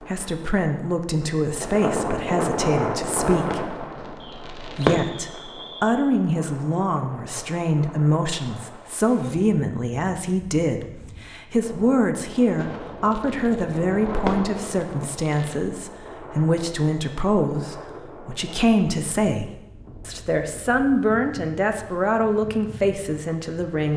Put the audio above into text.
Hester Prynne looked into his face but hesitated to speak. Yet, uttering his long, restrained emotions so vehemently as he did, his words here offered her the very point of circumstances in which to interpose what she came to say. Their sunburnt and desperado-looking faces into the ring